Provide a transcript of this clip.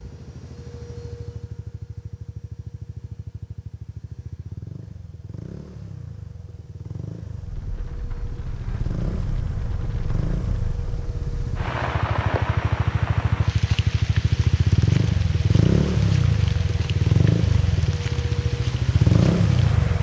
(no speech)